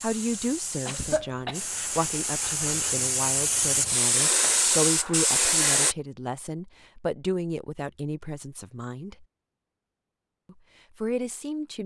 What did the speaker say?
"How do you do, sir?" said Johnny, walking up to him in a wild sort of manner, going through a premeditated lesson, but doing it without any presence of mind. For it has seemed to